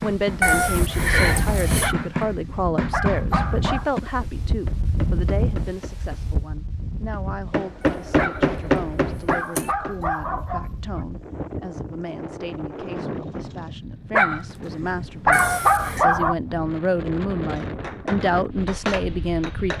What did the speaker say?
When bedtime came, she was so tired that she could hardly crawl upstairs, but she felt happy too, for the day had been a successful one. Now I hold the St. Ginger Holmes delivered in a cool, matter-of-fact tone, as of a man stating a case with dispassionate fairness, was a masterpiece, as he went down the road in the moonlight, and doubt and dismay began to creep